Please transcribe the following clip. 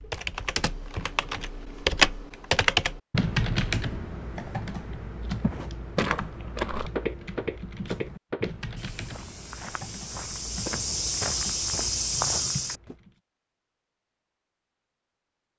(no speech)